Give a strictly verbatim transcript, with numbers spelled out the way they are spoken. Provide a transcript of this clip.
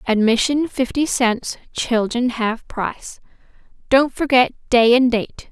Admission fifty cents, children half price. Don't forget day and date.